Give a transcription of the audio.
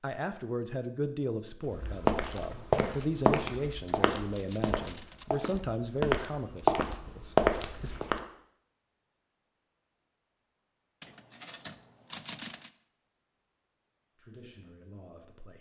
I afterwards had a good deal of sport out of the club, for these initiations, as you may imagine, were sometimes very comical spectacles. Traditionary law of the place.